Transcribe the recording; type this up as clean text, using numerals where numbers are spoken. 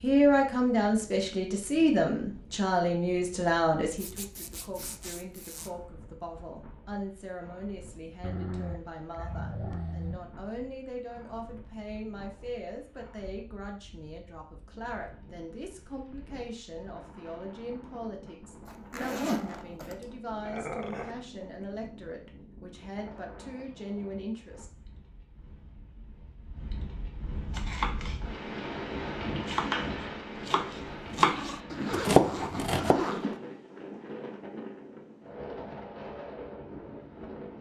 Here I come down specially to see them, Charlie mused aloud as he twisted the corkscrew into the cork of the bottle, unceremoniously handed to him by Martha. And not only they don't offer to pay my fares, but they grudge me a drop of claret. Then this complication of theology and politics might have been better devised to impassion an electorate which had but two genuine interests.